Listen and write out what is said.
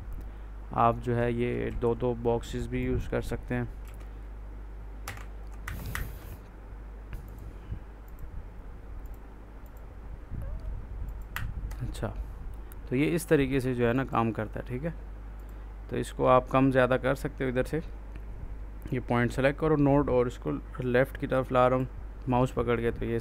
आप जो है ये 2-2 बॉक्सेस भी यूज़ कर सकते हैं। अच्छा, तो ये इस तरीके से जो है ना काम करता है, ठीक है। तो इसको आप कम ज़्यादा कर सकते हो। इधर से ये पॉइंट सेलेक्ट करो नोड, और इसको लेफ़्ट की तरफ ला रहा हूँ माउस पकड़ के, तो ये